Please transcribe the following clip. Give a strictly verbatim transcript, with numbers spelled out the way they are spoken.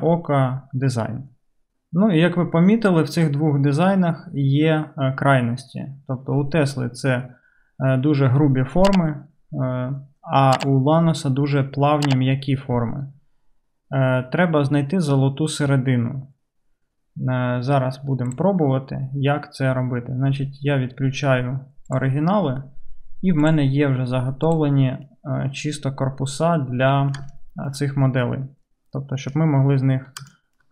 ока дизайн. Ну і як ви помітили, в цих двох дизайнах є крайності. Тобто у Тесли це дуже грубі форми, а у Ланоса дуже плавні м'які форми. Треба знайти золоту середину. Зараз будемо пробувати, як це робити. Значить, я відключаю оригінали, і в мене є вже заготовлені чисто корпуса для цих моделей. Тобто, щоб ми могли з них